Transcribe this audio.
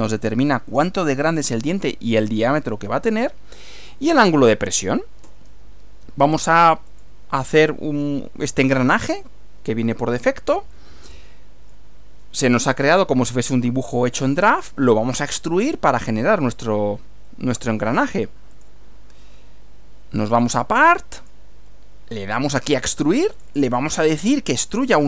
nos determina cuánto de grande es el diente y el diámetro que va a tener, y el ángulo de presión. Vamos a hacer este engranaje que viene por defecto. Se nos ha creado como si fuese un dibujo hecho en draft. Lo vamos a extruir para generar nuestro engranaje. Nos vamos a Part, le damos aquí a extruir, le vamos a decir que extruya un